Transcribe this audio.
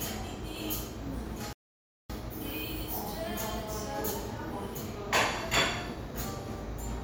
(no speech)